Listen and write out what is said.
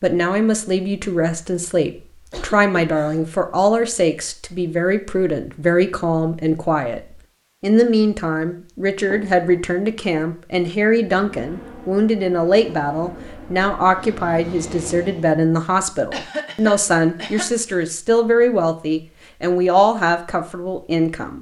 But now I must leave you to rest and sleep. Try, my darling, for all our sakes, to be very prudent, very calm and quiet." In the meantime, Richard had returned to camp, and Harry Duncan, wounded in a late battle, now occupied his deserted bed in the hospital. "No, son, your sister is still very wealthy, and we all have comfortable income.